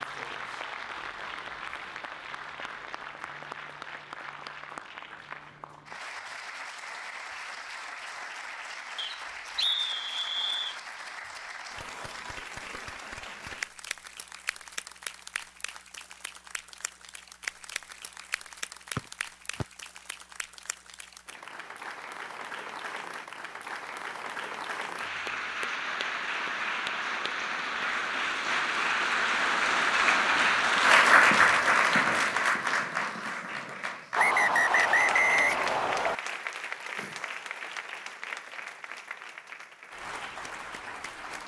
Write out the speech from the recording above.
(no speech)